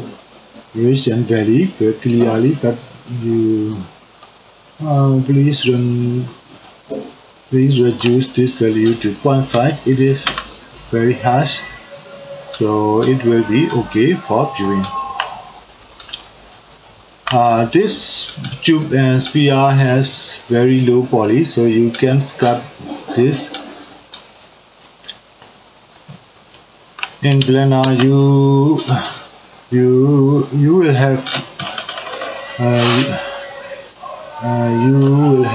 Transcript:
raise and vary very clearly, that you please reduce this value to 0.5. It is very harsh, so it will be okay for viewing. This tube and spear has very low poly, so you can cut this. In Blender, you will have